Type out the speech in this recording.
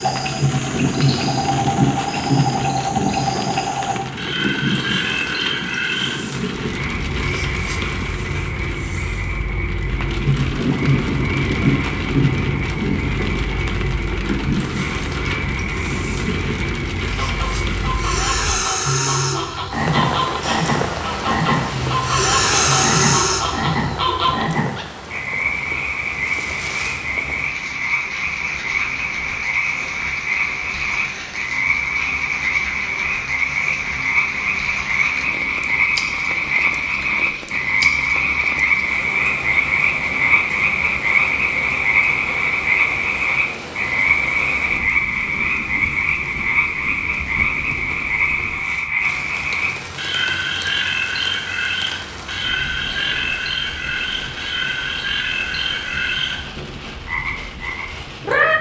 (no speech)